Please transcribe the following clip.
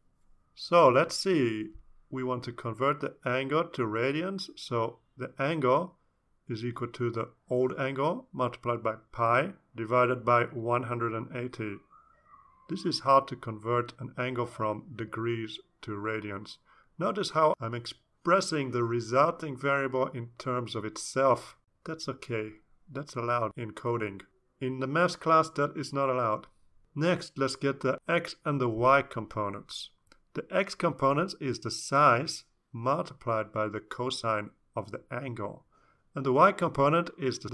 So let's see. We want to convert the angle to radians. So the angle is equal to the old angle multiplied by pi divided by 180. This is how to convert an angle from degrees to radians. Notice how I'm expressing the resulting variable in terms of itself. That's okay. That's allowed in coding. In the math class, that is not allowed. Next, let's get the x and the y components. The x component is the size multiplied by the cosine of the angle. And the y component is the